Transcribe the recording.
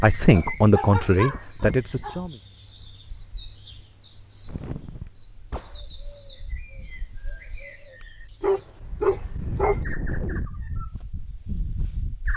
I think, on the contrary, that it's a charming...